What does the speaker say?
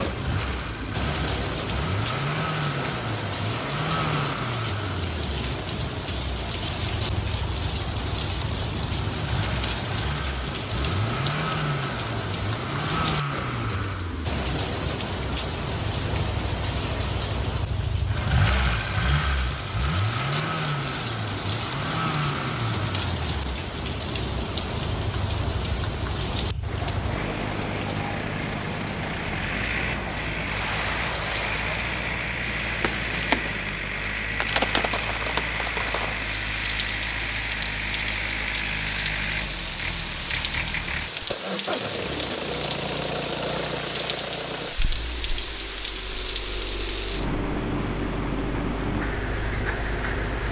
(no speech)